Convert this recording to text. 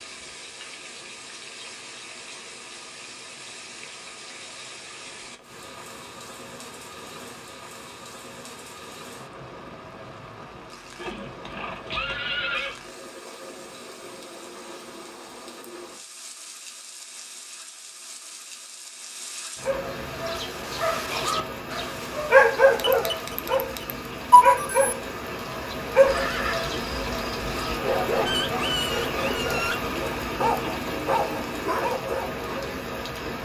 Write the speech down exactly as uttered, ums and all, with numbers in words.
(no speech)